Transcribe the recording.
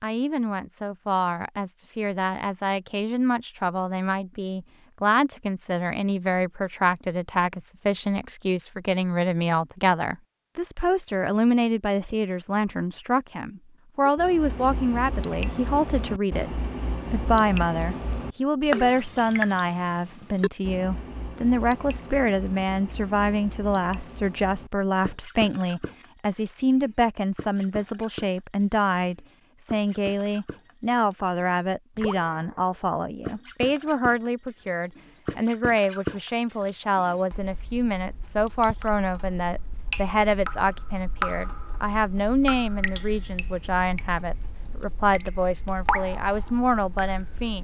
I even went so far as to fear that, as I occasioned much trouble, they might be glad to consider any very protracted attack a sufficient excuse for getting rid of me altogether. This poster, illuminated by the theater's lantern, struck him, for although he was walking rapidly, he halted to read it. "Goodbye, Mother. He will be a better son than I have been to you." Then the reckless spirit of the man surviving to the last, Sir Jasper laughed faintly as he seemed to beckon some invisible shape, and died, saying gaily, "Now, Father Abbot, lead on, I'll follow you." Spades were hurriedly procured, and the grave, which was shamefully shallow, was in a few minutes so far thrown open that the head of its occupant appeared. "I have no name in the regions which I inhabit," replied the voice mournfully. "I was mortal, but am fiend.